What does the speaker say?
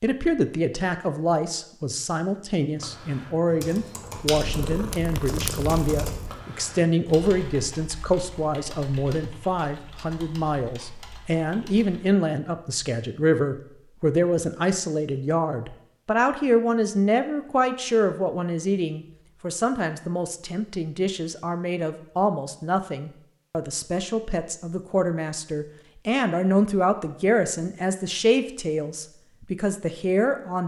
It appeared that the attack of lice was simultaneous in Oregon, Washington, and British Columbia, extending over a distance coastwise of more than 500 miles, and even inland up the Skagit River, where there was an isolated yard. But out here one is never quite sure of what one is eating, for sometimes the most tempting dishes are made of almost nothing, are the special pets of the quartermaster, and are known throughout the garrison as the shave tails, because the hair on